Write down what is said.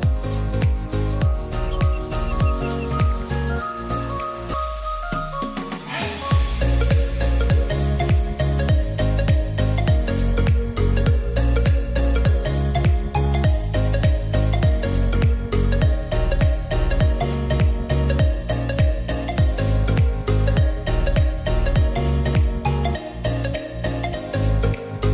(no speech)